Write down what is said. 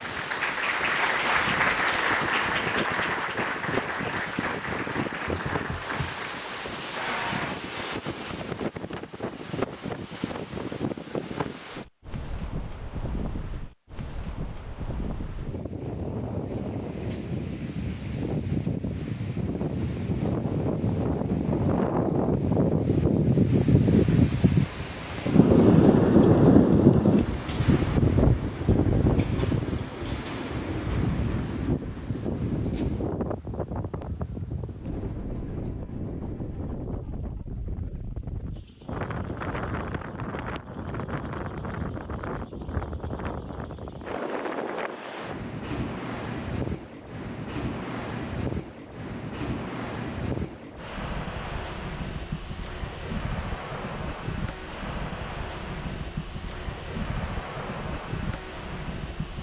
(no speech)